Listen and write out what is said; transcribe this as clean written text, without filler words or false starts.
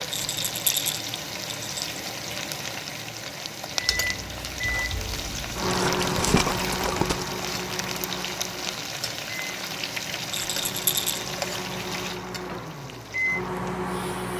(no speech)